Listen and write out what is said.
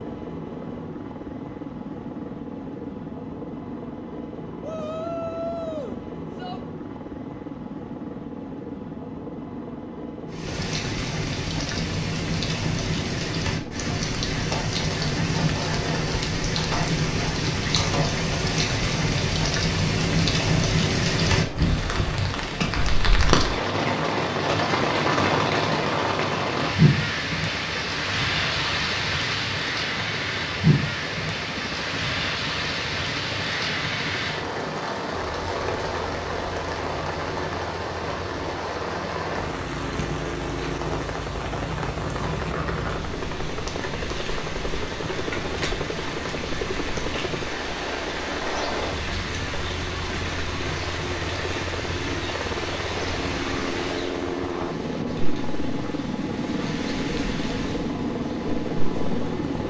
(no speech)